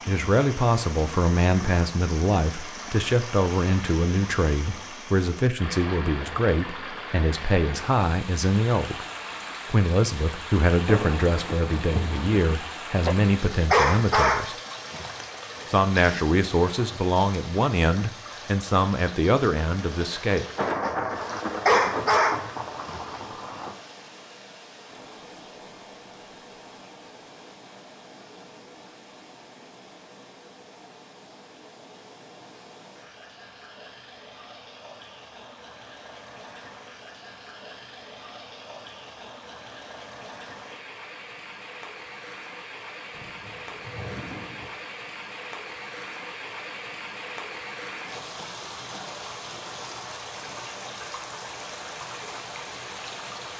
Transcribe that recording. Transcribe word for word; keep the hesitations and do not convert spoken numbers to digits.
It is rarely possible for a man past middle life to shift over into a new trade where his efficiency will be as great and his pay as high as in the old. Queen Elizabeth, who had a different dress for every day of the year, has many potential imitators. Some natural resources belong at one end and some at the other end of this scale.